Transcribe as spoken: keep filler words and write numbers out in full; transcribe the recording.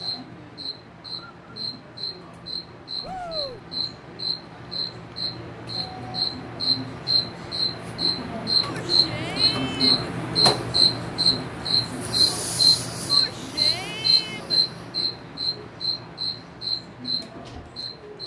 (no speech)